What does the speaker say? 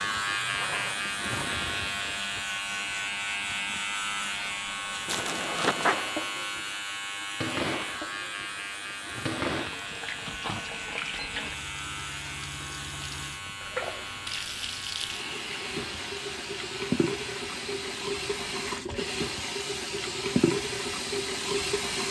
(no speech)